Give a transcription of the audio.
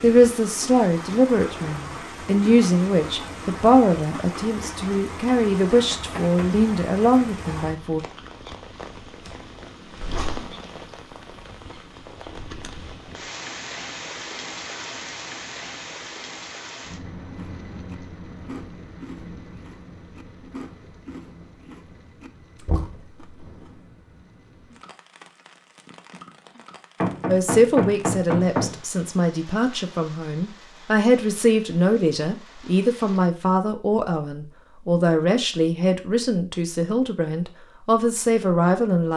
There is the slow, deliberate way, in using which the borrower attempts to carry the wished-for lender along with him by force. Though several weeks had elapsed since my departure from home, I had received no letter, either from my father or Owen, although Rashleigh had written to Sir Hildebrand of his safe arrival in London